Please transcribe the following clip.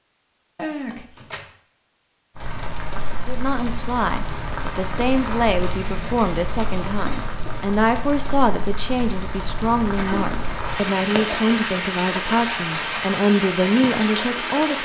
Back. Did not imply that the same play would be performed a second time, and I foresaw that the changes would be strongly marked. That night he was torn to think of our departure, and Anne de Bernis undertook all the